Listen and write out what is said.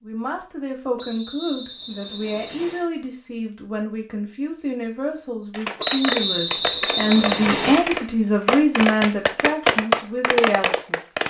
We must therefore conclude that we are easily deceived when we confuse universals with singulars, and the entities of reason and abstractions with realities.